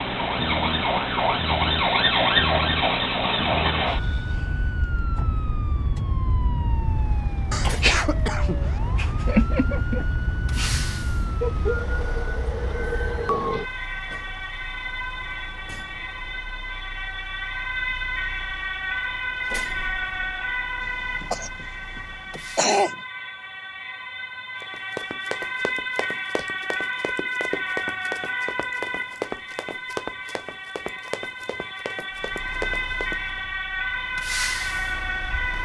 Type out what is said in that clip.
(no speech)